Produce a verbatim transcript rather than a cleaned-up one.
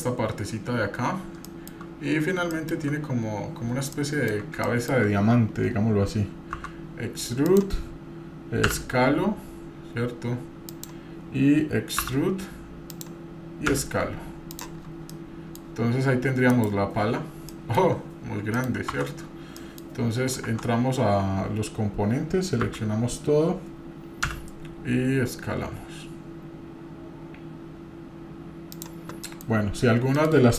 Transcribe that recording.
esta partecita de acá. Y finalmente tiene como, como una especie de cabeza de diamante, digámoslo así. Extrude, escalo, ¿cierto? Y extrude y escalo. Entonces ahí tendríamos la pala. Oh, muy grande, ¿cierto? Entonces entramos a los componentes, seleccionamos todo y escalamos. Bueno, si algunas de las